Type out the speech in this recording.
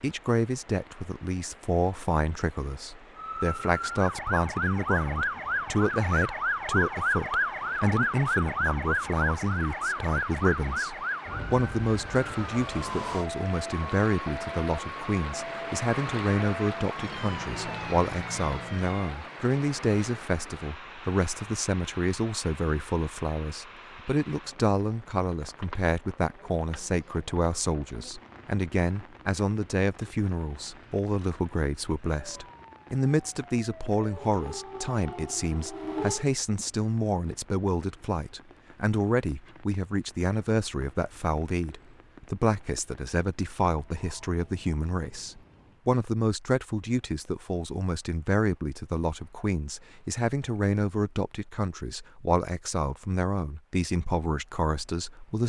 Each grave is decked with at least 4 fine tricolors. There are flagstaffs planted in the ground, 2 at the head, 2 at the foot, and an infinite number of flowers in wreaths tied with ribbons. One of the most dreadful duties that falls almost invariably to the lot of queens is having to reign over adopted countries while exiled from their own. During these days of festival, the rest of the cemetery is also very full of flowers, but it looks dull and colourless compared with that corner sacred to our soldiers. And again, as on the day of the funerals, all the little graves were blessed. In the midst of these appalling horrors, time, it seems, has hastened still more in its bewildered flight, and already we have reached the anniversary of that foul deed, the blackest that has ever defiled the history of the human race. One of the most dreadful duties that falls almost invariably to the lot of queens is having to reign over adopted countries while exiled from their own. These impoverished choristers were the